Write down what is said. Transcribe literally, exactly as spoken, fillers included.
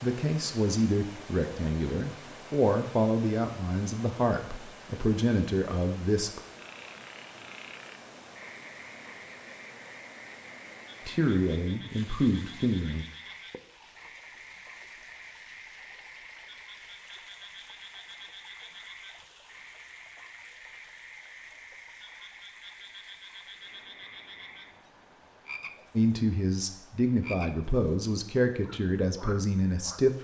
The case was either rectangular or followed the outlines of the harp, a progenitor of this. Materially improved fingering. Into his dignified repose was caricatured as posing in a stiff